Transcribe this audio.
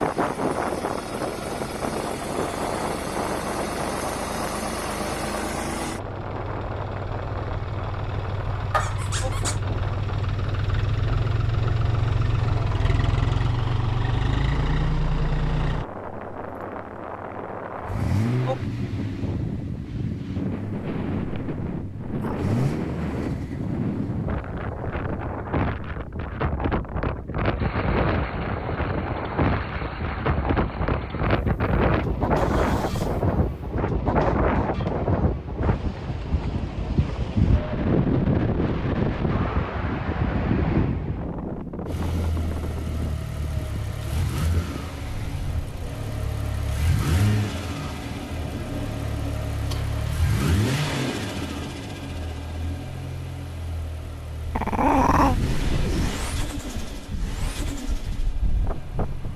(no speech)